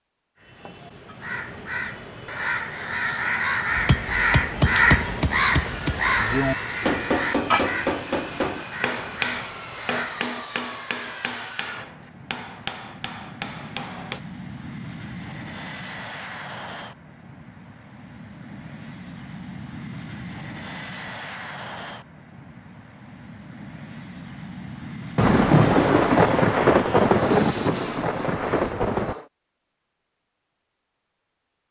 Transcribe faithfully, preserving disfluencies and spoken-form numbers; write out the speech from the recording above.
(no speech)